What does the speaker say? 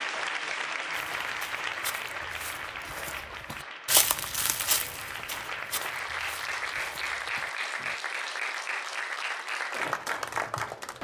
(no speech)